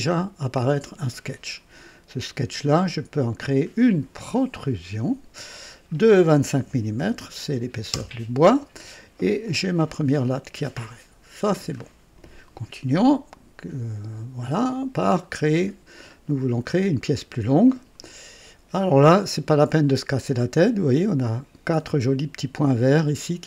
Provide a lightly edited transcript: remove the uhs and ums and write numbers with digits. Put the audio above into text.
déjà apparaître un sketch. Ce sketch-là, je peux en créer une protrusion de 25 mm, c'est l'épaisseur du bois, et j'ai ma première latte qui apparaît. Ça, c'est bon. Continuons, voilà, par créer, nous voulons créer une pièce plus longue. Alors là, c'est pas la peine de se casser la tête, vous voyez, on a 4 jolis petits points verts ici